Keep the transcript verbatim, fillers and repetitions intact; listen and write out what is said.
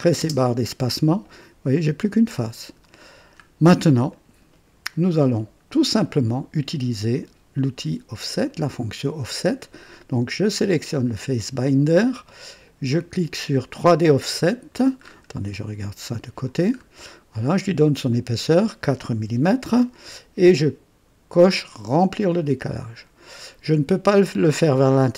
après ces barres d'espacement, vous voyez, j'ai plus qu'une face. Maintenant, nous allons tout simplement utiliser l'outil Offset, la fonction Offset. Donc je sélectionne le Face Binder, je clique sur trois D Offset, attendez, je regarde ça de côté, voilà, je lui donne son épaisseur, quatre millimètres, et je coche Remplir le décalage. Je ne peux pas le faire vers